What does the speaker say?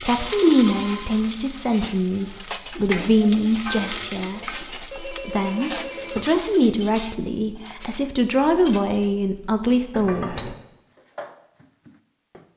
Captain Nemo finished his sentence with a vehement gesture. Then, addressing me directly, as if to drive away an ugly thought,